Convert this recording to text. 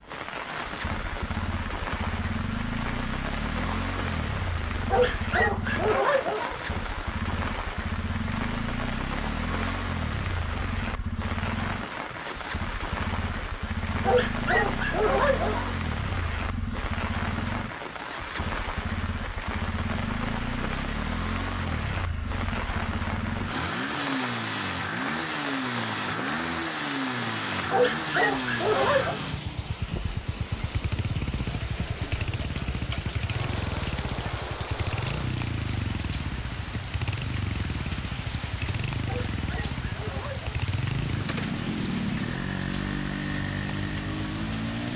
(no speech)